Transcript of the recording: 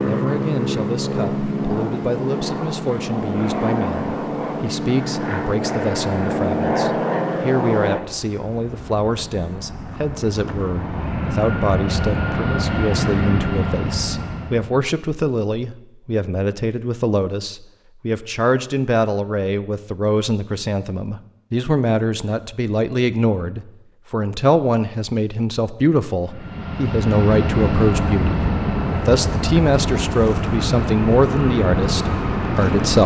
Never again shall this cup, polluted by the lips of misfortune, be used by man. He speaks and breaks the vessel into fragments. Here we are apt to see only the flower stems, heads as it were, without bodies stuck promiscuously into a vase. We have worshipped with the lily, we have meditated with the lotus, we have charged in battle array with the rose and the chrysanthemum. These were matters not to be lightly ignored, for until one has made himself beautiful, he has no right to approach beauty. Thus the tea master strove to be something more than the artist, art itself.